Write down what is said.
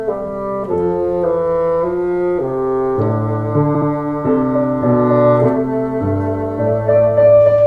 (no speech)